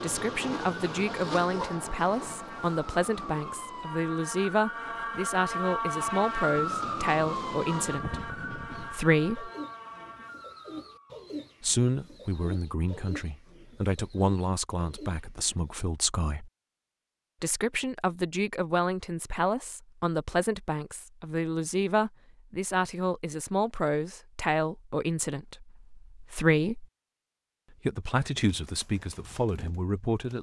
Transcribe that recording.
Description of the Duke of Wellington's palace on the pleasant banks of the Lusiva. This article is a small prose, tale, or incident. 3. Soon we were in the green country, and I took one last glance back at the smoke-filled sky. Description of the Duke of Wellington's palace on the pleasant banks of the Lusiva. This article is a small prose, tale, or incident. 3. Yet the platitudes of the speakers that followed him were reported at